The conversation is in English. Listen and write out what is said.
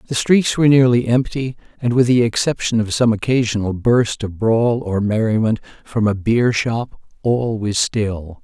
The streets were nearly empty, and with the exception of some occasional burst of brawl or merriment from a beer shop, all was still.